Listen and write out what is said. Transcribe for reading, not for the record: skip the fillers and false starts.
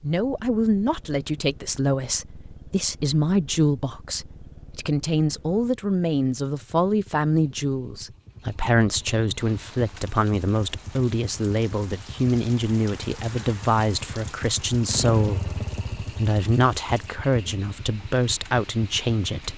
No, I will not let you take this, Lois. This is my jewel box. It contains all that remains of the Folly family jewels. My parents chose to inflict upon me the most odious label that human ingenuity ever devised for a Christian soul, and I have not had courage enough to burst out and change it.